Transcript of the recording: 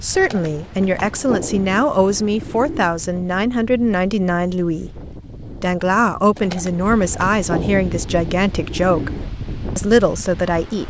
Certainly, and your Excellency now owes me 4,999 louis. Danglars opened his enormous eyes on hearing this gigantic joke. "As little so that I eat,"